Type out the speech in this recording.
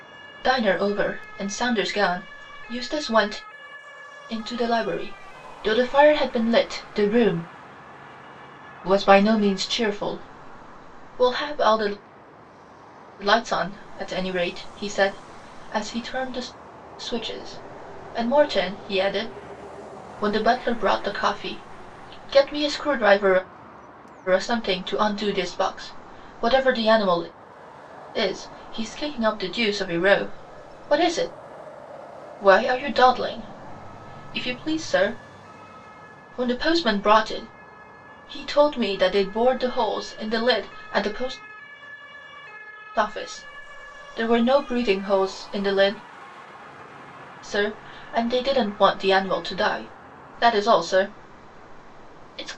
Dinner over and Saunders gone, Eustace went into the library. Though the fire had been lit, the room was by no means cheerful. "We'll have all the lights on, at any rate," he said, as he turned the switches. "And Morton," he added, when the butler brought the coffee, "get me a screwdriver or something to undo this box. Whatever the animal is, he's kicking up the deuce of a row. What is it? Why are you dawdling?" "If you please, sir, when the postman brought it, he told me that they'd bored the holes in the lid at the post office. There were no breathing holes in the lid, sir, and they didn't want the animal to die. That is all, sir." "It's